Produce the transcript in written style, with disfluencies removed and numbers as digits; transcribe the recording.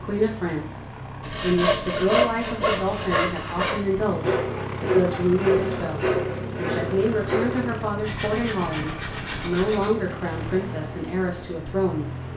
Queen of France, in which the real life of the Dauphin had often indulged, was thus rudely dispelled, and Jacqueline returned to her father's court in Holland, no longer crowned princess and heiress to a throne,